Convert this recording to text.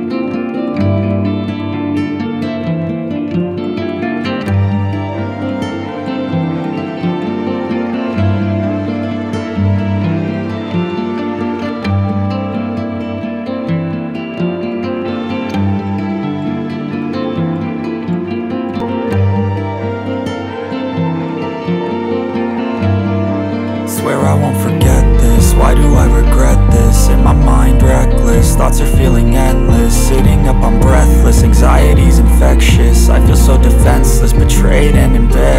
I won't forget this, why do I regret this? In my mind reckless, thoughts are feeling endless. Sitting up I'm breathless, anxiety's infectious. I feel so defenseless, betrayed and embarrassed.